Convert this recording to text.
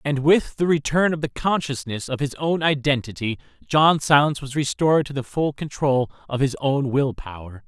And with the return of the consciousness of his own identity, John Silence was restored to the full control of his own willpower.